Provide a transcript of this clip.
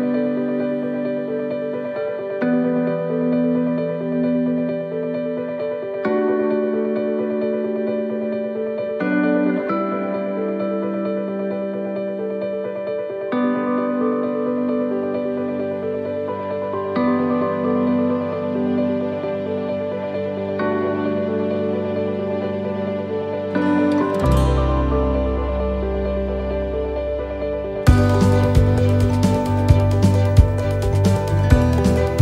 (no speech)